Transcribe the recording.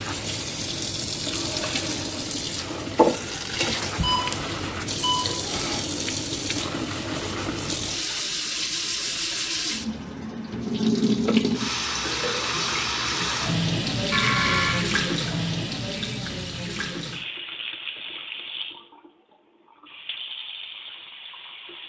(no speech)